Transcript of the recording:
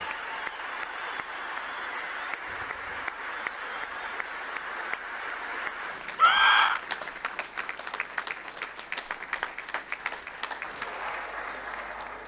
(no speech)